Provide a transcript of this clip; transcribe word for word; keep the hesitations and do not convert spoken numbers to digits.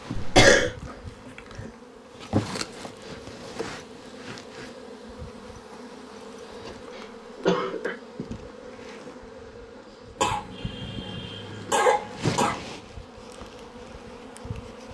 (no speech)